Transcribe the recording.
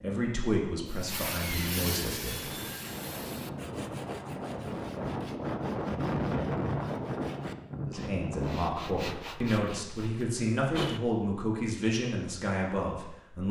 Every twig was pressed behind him noiselessly. His hands in mock horror. He noticed, but he could see nothing to hold Mukoki's vision in the sky above.